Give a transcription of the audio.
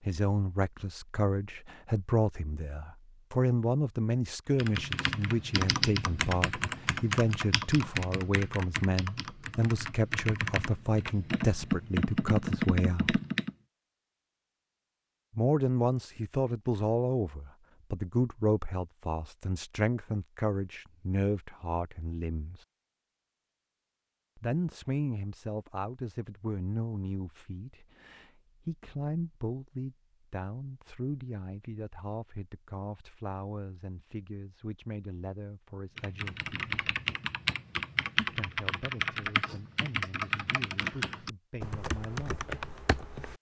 His own reckless courage had brought him there, for in one of the many skirmishes in which he had taken part, he ventured too far away from his men and was captured after fighting desperately to cut his way out. More than once he thought it was all over, but the good rope held fast, and strength and courage nerved heart and limbs. Then, swinging himself out as if it were no new feat, he climbed boldly down through the ivy that half hid the carved flowers and figures which made a ladder for his agile feet. You can tell better tales than any in this view. This is the bane of my life.